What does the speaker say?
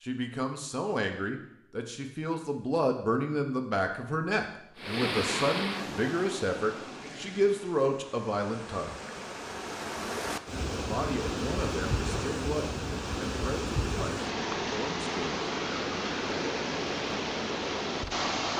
She becomes so angry that she feels the blood burning in the back of her neck, and with a sudden, vigorous effort, she gives the roach a violent tug. The body of one of them is still bloody and threatens to fight the thorn skin.